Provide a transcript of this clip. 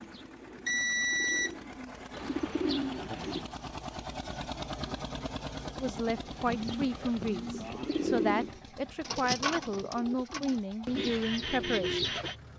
Was left quite free from grease, so that it required little or no cleaning during preparation.